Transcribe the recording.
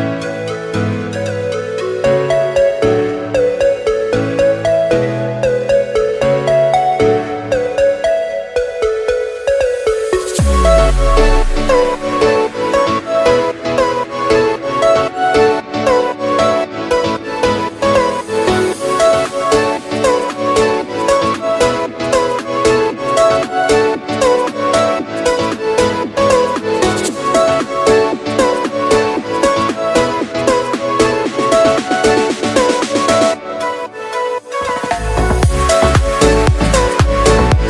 (no speech)